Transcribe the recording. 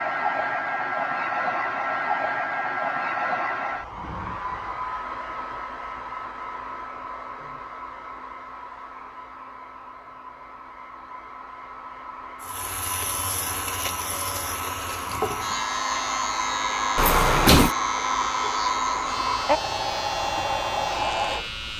(no speech)